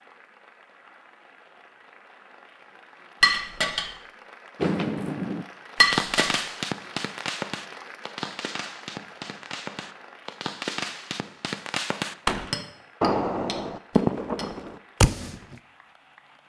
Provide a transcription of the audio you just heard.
(no speech)